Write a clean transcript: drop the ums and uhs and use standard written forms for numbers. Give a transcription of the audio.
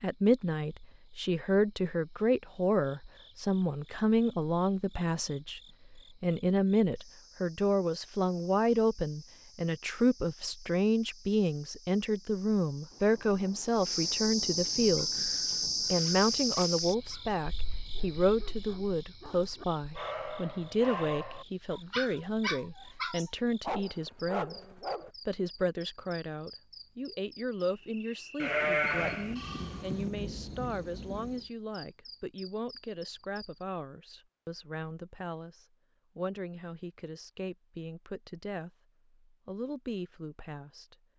At midnight she heard to her great horror some one coming along the passage, and in a minute her door was flung wide open and a troop of strange beings entered the room. Ferko himself returned to the field, and mounting on the wolf's back he rode to the wood close by. When he did awake he felt very hungry, and turned to eat his bread. But his brothers cried out, "You ate your loaf in your sleep, you glutton, and you may starve as long as you like, but you won't get a scrap of ours." He was round the palace, wondering how he could escape being put to death. A little bee flew past.